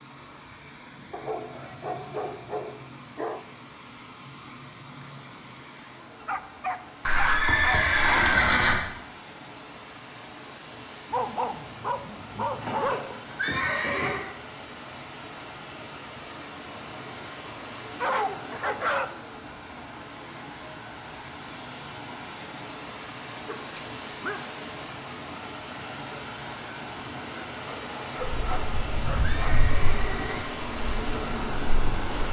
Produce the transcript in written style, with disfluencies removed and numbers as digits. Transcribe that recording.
(no speech)